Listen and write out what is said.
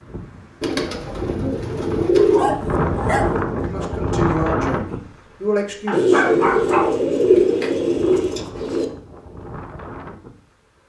We must continue our journey. You will excuse us.